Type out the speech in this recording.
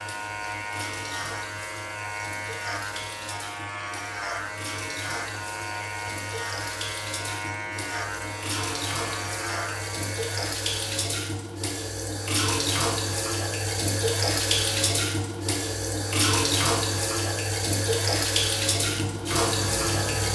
(no speech)